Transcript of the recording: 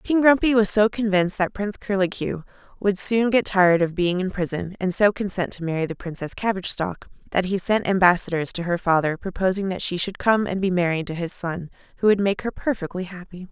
King Grumpy was so convinced that Prince Curlicue would soon get tired of being in prison and so consent to marry the Princess Cabbage Stalk that he sent ambassadors to her father proposing that she should come and be married to his son, who would make her perfectly happy.